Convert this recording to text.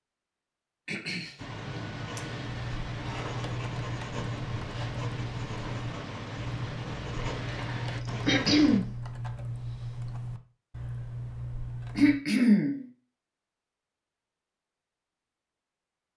(no speech)